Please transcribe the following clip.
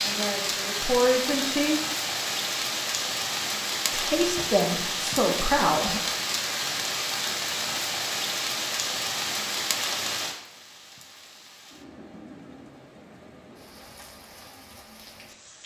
and then reporters in chief. Taste them so proud.